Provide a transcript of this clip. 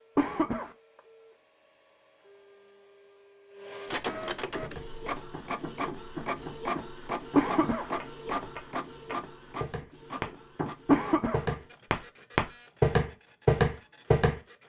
(no speech)